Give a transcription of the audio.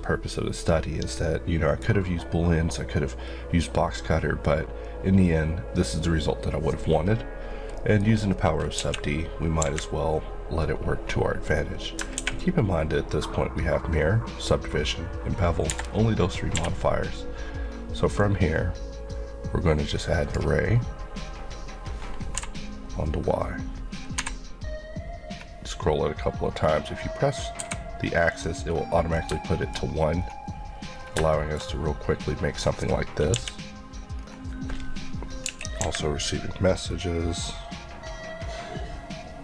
purpose of the study is that, you know, I could have used booleans, I could have used box cutter, but in the end, this is the result that I would have wanted. And using the power of sub D, we might as well let it work to our advantage. Keep in mind that at this point we have mirror, subdivision, and bevel, only those 3 modifiers. So from here, we're going to just add an array onto Y. Scroll it a couple of times. If you press the axis, it will automatically put it to 1, allowing us to real quickly make something like this. Also receiving messages.